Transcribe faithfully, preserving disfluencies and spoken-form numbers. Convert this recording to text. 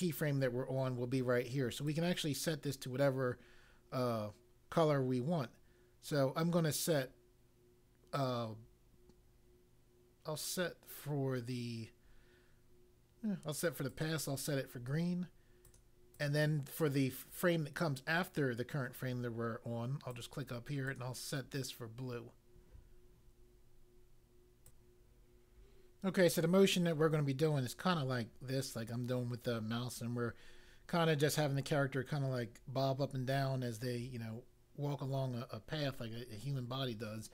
keyframe that we're on will be right here. So we can actually set this to whatever uh, color we want. So I'm going to set, uh, I'll set for the, I'll set for the pass, I'll set it for green. And then for the frame that comes after the current frame that we're on, I'll just click up here and I'll set this for blue. Okay, so the motion that we're going to be doing is kind of like this, like I'm doing with the mouse, and we're kind of just having the character kind of like bob up and down as they, you know, walk along a, a path like a, a human body does.